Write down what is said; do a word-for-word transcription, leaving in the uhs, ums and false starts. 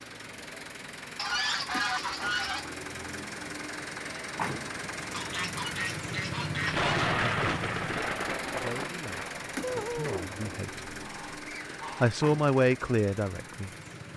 I saw my way clear directly.